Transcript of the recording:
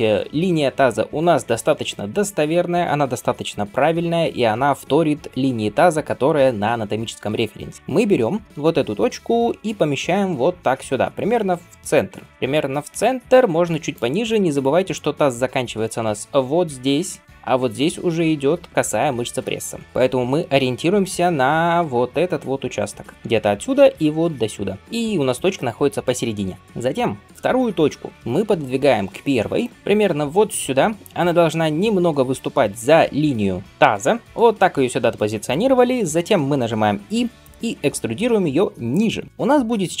линия таза у нас достаточно достоверная, она достаточно правильная, и она вторит линии таза, которая на анатомическом референсе. Мы берем вот эту точку и помещаем вот так сюда, примерно в центр. Примерно в центр, можно чуть пониже, не забывайте, что таз заканчивается у нас вот здесь. А вот здесь уже идет косая мышца пресса. Поэтому мы ориентируемся на вот этот вот участок. Где-то отсюда и вот до сюда. И у нас точка находится посередине. Затем вторую точку мы подвигаем к первой. Примерно вот сюда. Она должна немного выступать за линию таза. Вот так ее сюда позиционировали. Затем мы нажимаем И экструдируем ее ниже. У нас будет сейчас